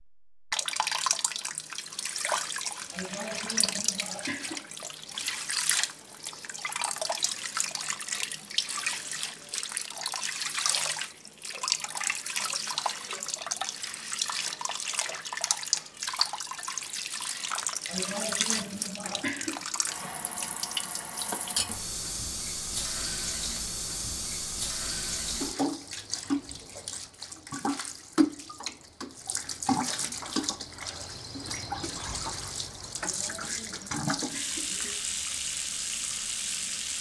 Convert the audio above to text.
(no speech)